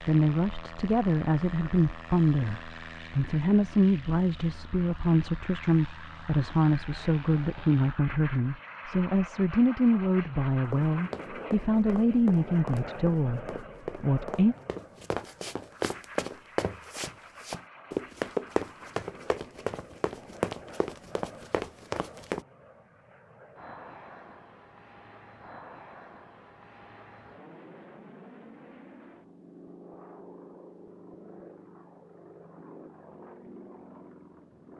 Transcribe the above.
Then they rushed together as it had been thunder, and Sir Hemison brised his spear upon Sir Tristram, but his harness was so good that he might not hurt him. So as Sir Dinadan rode by a well, he found a lady making great dole. What ain't?